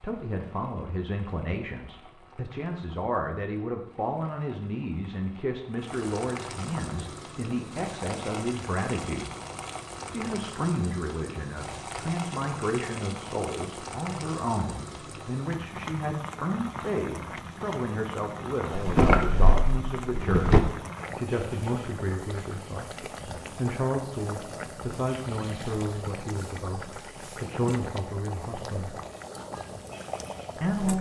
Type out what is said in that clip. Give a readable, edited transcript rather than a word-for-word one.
Toby had followed his inclinations. The chances are that he would have fallen on his knees and kissed Mr. Lord's hands in the excess of his gratitude. She had a strange religion of transmigration of souls all her own, in which she had firm faith, troubling herself little with the dogmas of the church. She jested most agreeably with herself, and Charles Stuart, besides knowing thoroughly what he was about, had shown himself a real hustler.